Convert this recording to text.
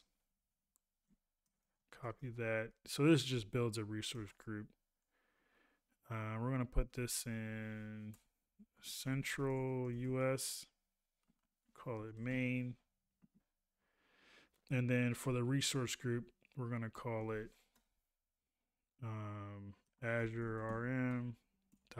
Copy that. So this just builds a resource group. We're going to put this in Central US, call it main. And then for the resource group, we're going to call it Azure RM